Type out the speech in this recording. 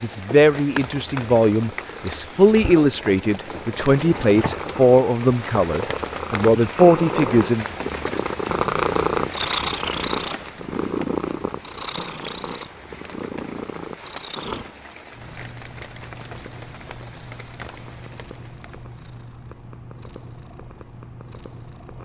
This very interesting volume is fully illustrated with 20 plates, 4 of them colored, and more than 40 figures in.